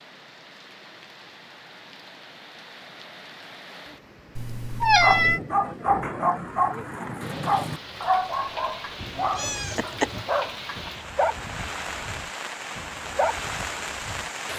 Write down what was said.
(no speech)